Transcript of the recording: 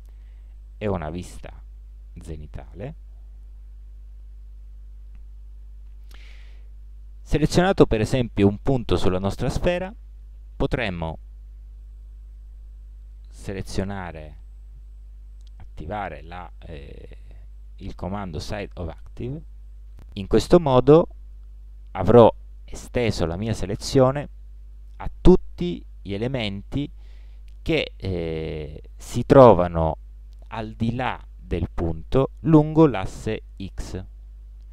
e una vista zenitale. Selezionato per esempio un punto sulla nostra sfera, potremmo selezionare, attivare il comando Side of Active. In questo modo avrò esteso la mia selezione a tutti gli elementi che si trovano al di là del punto lungo l'asse X.